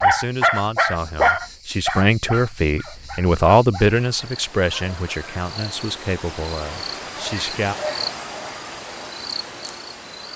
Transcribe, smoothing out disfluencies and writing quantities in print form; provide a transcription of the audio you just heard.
As soon as Maud saw him, she sprang to her feet, and with all the bitterness of expression which her countenance was capable of, she scowled